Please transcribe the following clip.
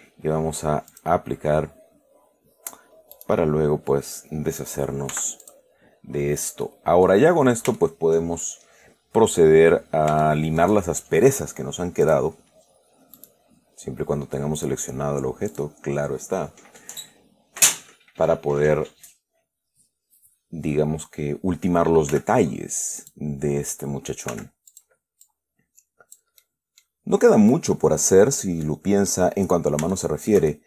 y vamos a aplicar para luego pues deshacernos de esto. Ahora ya con esto pues podemos proceder a limar las asperezas que nos han quedado, siempre y cuando tengamos seleccionado el objeto, claro está, para poder, digamos que, ultimar los detalles de este muchachón. No queda mucho por hacer si lo piensa en cuanto a la mano se refiere.